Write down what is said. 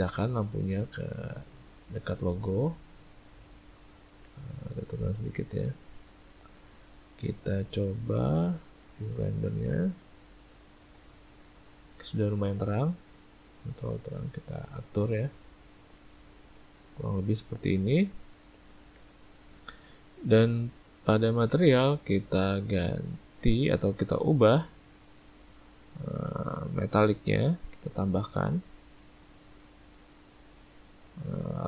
pindahkan lampunya ke dekat logo. Agak turun sedikit ya. Kita coba rendernya. Sudah lumayan terang. Terlalu terang, kita atur ya. Kurang lebih seperti ini. Dan pada material kita ganti atau kita ubah metaliknya, kita tambahkan